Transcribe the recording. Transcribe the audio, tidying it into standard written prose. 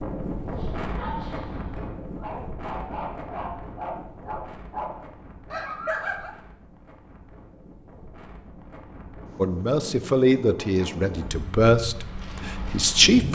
But mercifully that he is ready to burst, his chief